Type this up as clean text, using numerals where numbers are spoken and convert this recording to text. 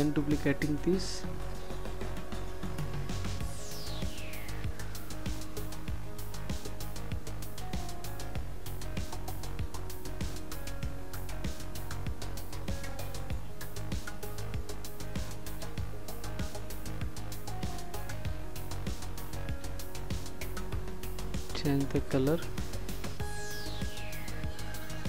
and duplicating this. Change the color.